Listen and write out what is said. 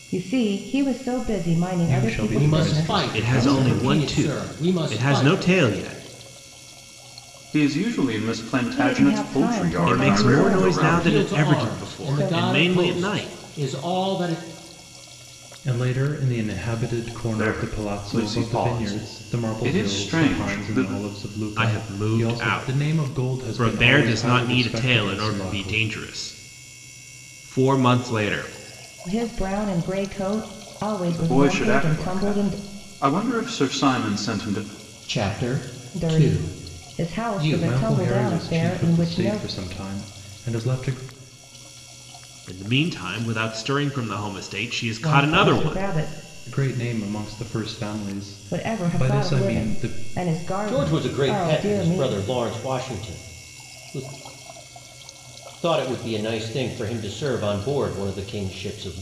You see, he was so busy minding other people's business. We must fight. It has only one tooth. It has no tail yet. He is usually in Miss Plantagenet's poultry yard. It makes more noise now than it ever did before, and mainly at night. Is all that it... And later, in the uninhabited corner of the palazzo above the vineyards, the marble hills, the pines, and the olives of Lucca, I have moved out. The name of gold has For a bear does not need a tail in order to be dangerous. 4 months later. His brown and gray coat always was rumpled and tumbled and... I wonder if Sir Simon sent him to... Chapter 2. His house was a tumble-down affair in which no... for some time, and has left a... In the meantime, without stirring from the home estate, she has caught another one. A great name amongst the first families. Whatever have thought of living, and his garden. George was a great pet with his brother Lawrence Washington. Thought it would be a nice thing for him to serve on board one of the king's ships of